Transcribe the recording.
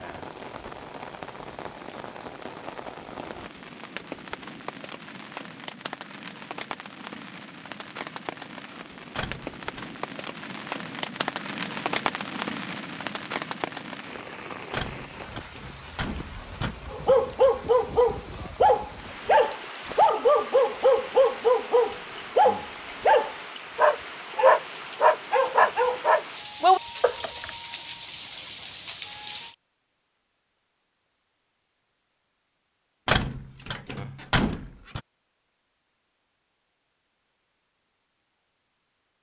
(no speech)